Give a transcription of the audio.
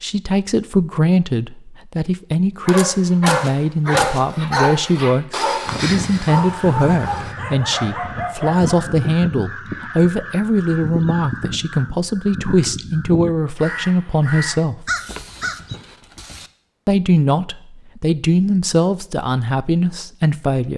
She takes it for granted that if any criticism is made in the department where she works, it is intended for her, and she flies off the handle over every little remark that she can possibly twist into a reflection upon herself. They do not. They doom themselves to unhappiness and failure.